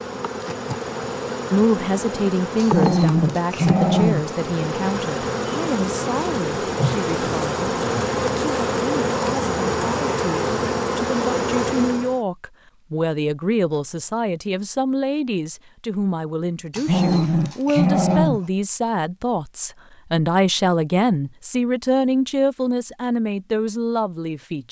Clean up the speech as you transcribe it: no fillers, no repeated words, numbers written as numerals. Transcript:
Move hesitating fingers down the backs of the chairs that he encountered. "I am sorry," she replied, "to have been the cause of inquietude, to conduct you to New York, where the agreeable society of some ladies, to whom I will introduce you, will dispel these sad thoughts, and I shall again see returning cheerfulness animate those lovely features."